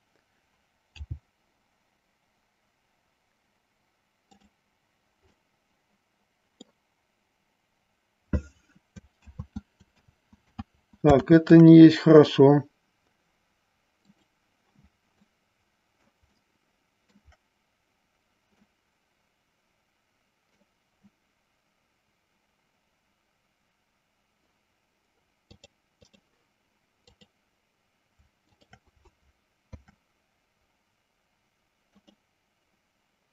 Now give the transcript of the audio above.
Так, это не есть хорошо.